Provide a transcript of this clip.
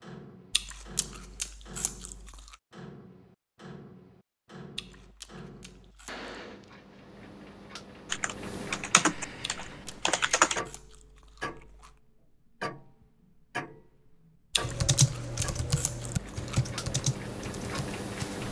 (no speech)